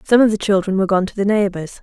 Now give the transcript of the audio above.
Some of the children were gone to the neighbours.